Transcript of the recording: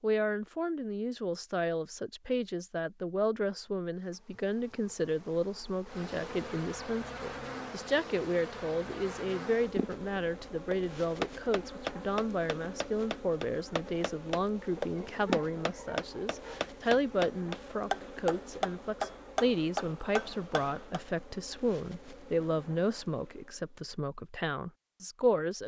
We are informed in the usual style of such pages that the well-dressed woman has begun to consider the little smoking jacket indispensable. This jacket, we are told, is a very different matter to the braided velvet coats which were donned by our masculine forebears in the days of long drooping cavalry mustaches, tightly buttoned frock coats, and flexible. Ladies, when pipes are brought, affect to swoon. They love no smoke except the smoke of town. Scores